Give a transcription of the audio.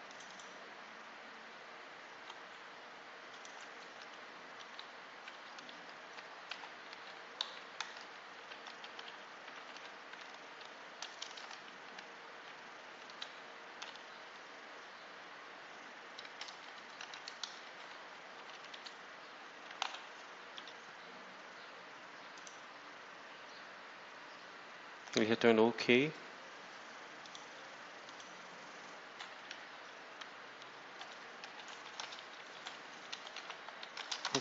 We hit on OK.